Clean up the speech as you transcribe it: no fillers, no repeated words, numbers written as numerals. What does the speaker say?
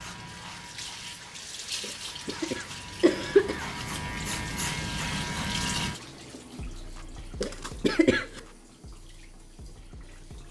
(no speech)